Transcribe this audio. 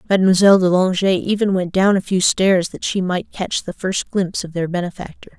Mademoiselle de Langeais even went down a few stairs that she might catch the first glimpse of their benefactor.